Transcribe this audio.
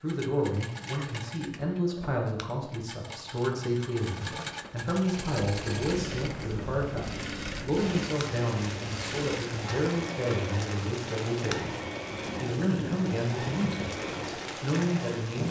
Through the doorway, one can see endless piles of costly stuff stored safely everywhere, and from these piles the boys select the required fabric, loading themselves down in a store that becomes very exciting as they await the whole day. They will then come again with new specimens, knowing that in the end